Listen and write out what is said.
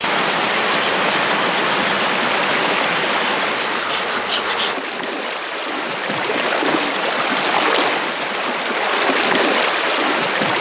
(no speech)